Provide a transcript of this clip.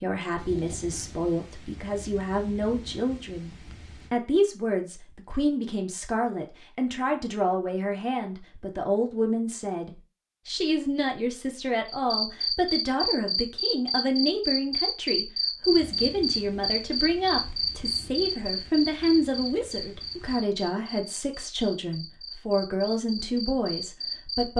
Your happiness is spoilt because you have no children." At these words the queen became scarlet and tried to draw away her hand, but the old woman said, "She is not your sister at all, but the daughter of the king of a neighboring country, who was given to your mother to bring up, to save her from the hands of a wizard." Khadija had 6 children, 4 girls and 2 boys, but